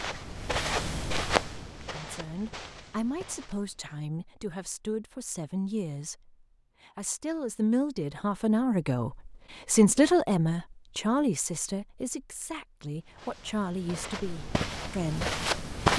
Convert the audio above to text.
Concerned, I might suppose time to have stood for 7 years, as still as the mill did half an hour ago, since little Emma, Charlie's sister, is exactly what Charlie used to be, friend.